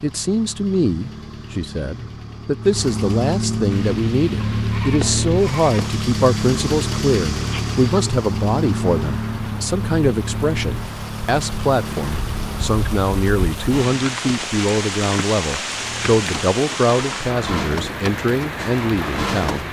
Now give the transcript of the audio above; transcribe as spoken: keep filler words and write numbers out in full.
"It seems to me," she said, "that this is the last thing that we needed. It is so hard to keep our principles clear. We must have a body for them, some kind of expression." Vast platform, sunk now nearly two hundred feet below the ground level, showed the double crowd of passengers entering and leaving town.